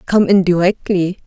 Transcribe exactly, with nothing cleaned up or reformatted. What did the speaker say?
come in directly.